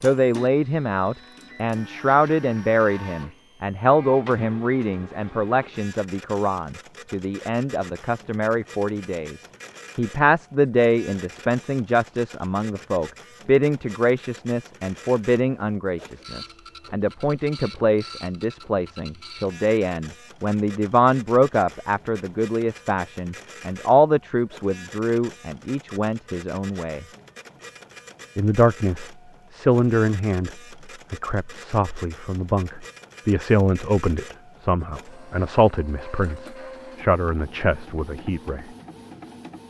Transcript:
So they laid him out, and shrouded and buried him, and held over him readings and perlections of the Quran, to the end of the customary 40 days. He passed the day in dispensing justice among the folk, bidding to graciousness and forbidding ungraciousness, and appointing to place and displacing, till day end, when the divan broke up after the goodliest fashion, and all the troops withdrew, and each went his own way. In the darkness, cylinder in hand, I crept softly from the bunk. The assailants opened it, somehow, and assaulted Miss Prince, shot her in the chest with a heat ray.